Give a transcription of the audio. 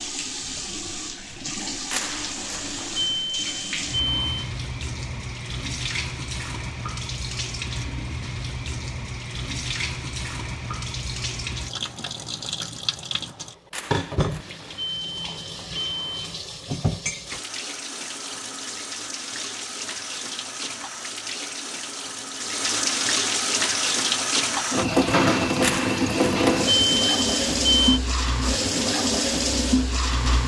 (no speech)